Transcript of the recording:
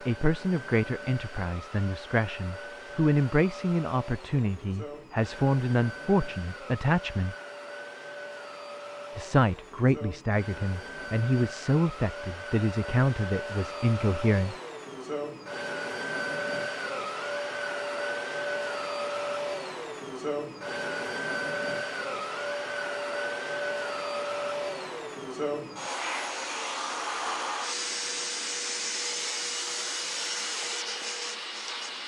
A person of greater enterprise than discretion, who in embracing an opportunity has formed an unfortunate attachment. The sight greatly staggered him, and he was so affected that his account of it was incoherent.